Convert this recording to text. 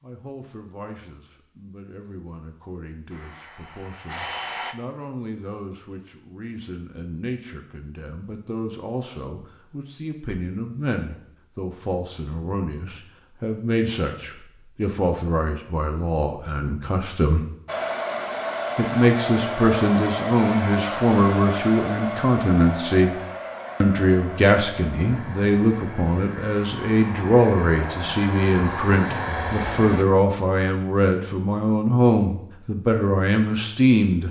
I hold for vices, but every one according to its proportion, not only those which reason and nature condemn, but those also which the opinion of men, though false and erroneous, have made such, if authorized by law and custom. It makes this person disown his former virtue and continency. Country of Gascony, they look upon it as a drollery to see me in print. The further off I am read from my own home, the better I am esteemed.